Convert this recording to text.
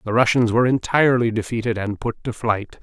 The Russians were entirely defeated and put to flight.